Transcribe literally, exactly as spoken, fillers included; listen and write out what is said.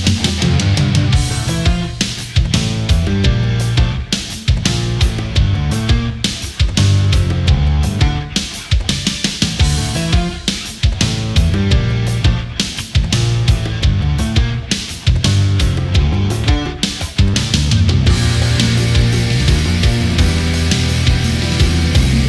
(no speech)